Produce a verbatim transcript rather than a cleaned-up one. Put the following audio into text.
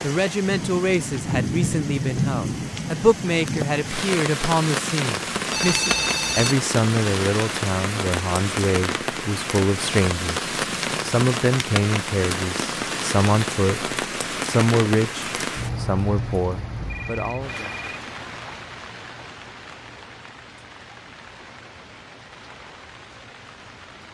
The regimental races had recently been held. A bookmaker had appeared upon the scene. Mister Every summer the little town where Hans lived was full of strangers. Some of them came in carriages, some on foot, some were rich, some were poor, but all of them...